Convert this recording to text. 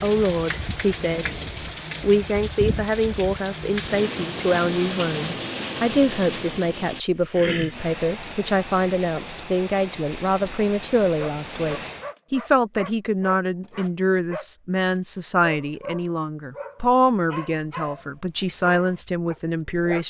"Oh Lord," he said, "we thank Thee for having brought us in safety to our new home. I do hope this may catch you before the newspapers, which I find announced the engagement rather prematurely last week." He felt that he could not endure this man's society any longer. Palmer began Telford, but she silenced him with an imperious